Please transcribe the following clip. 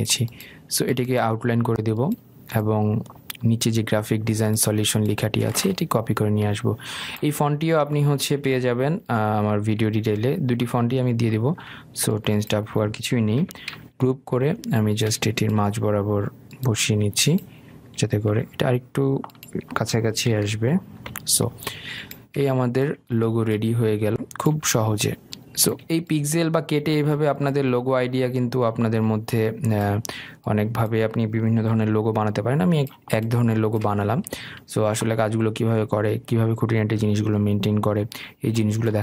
নিয়েছি। সো এটিকে আউটলাইন করে দেব এবং নিচে যে গ্রাফিক ডিজাইন সলিউশন লেখাটি আছে এটি কপি করে নিয়ে আসব। এই ফন্টটিও আপনি পেয়ে যাবেন আমার ভিডিও ডিটেইলে, দুটি ফন্টই আমি দিয়ে দেব। সো টেন্সড আপ হওয়ার কিছুই নেই। গ্রুপ করে আমি জাস্ট এটির মাঝ বরাবর বসিয়ে নিচ্ছি যাতে করে এটা আরেকটু কাছাকাছি আসবে। সো এই আমাদের লোগো রেডি হয়ে গেল খুব সহজে। সো এই পিক্সেল বা কেটে এইভাবে আপনাদের লোগো আইডিয়া কিন্তু আপনাদের মধ্যে অনেকভাবে আপনি বিভিন্ন ধরনের লোগো বানাতে পারেন। আমি এক ধরনের লোগো বানালাম। সো আসলে কাজগুলো কিভাবে করে, কিভাবে খুঁটিনাটি জিনিসগুলো মেনটেন করে, এই জিনিসগুলো